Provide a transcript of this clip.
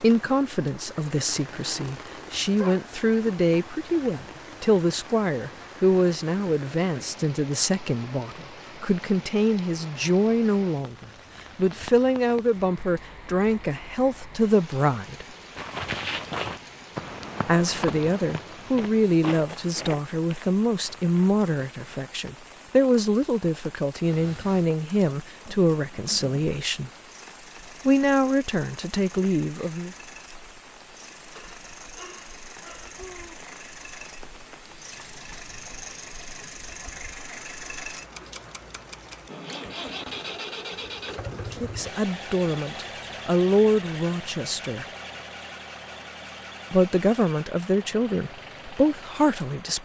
In confidence of this secrecy, she went through the day pretty well, till the squire, who was now advanced into the second bottle, could contain his joy no longer, but filling out a bumper, drank a health to the bride. As for the other, who really loved his daughter with the most immoderate affection, there was little difficulty in inclining him to a reconciliation. We now return to take leave of Mick's adornment, a Lord Rochester, about the government of their children, both heartily disposed